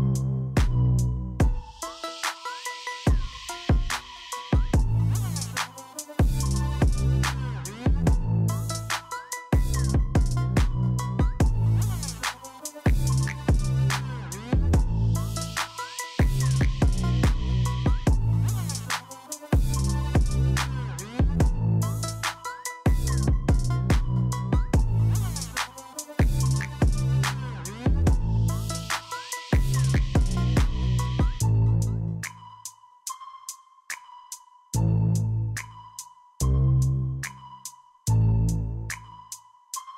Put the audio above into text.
(no speech)